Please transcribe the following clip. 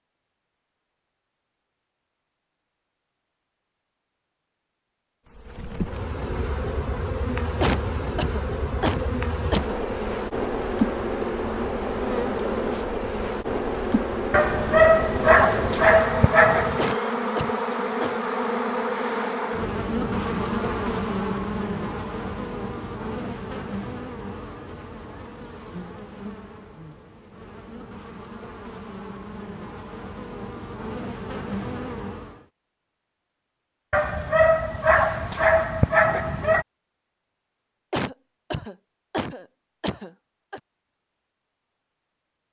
(no speech)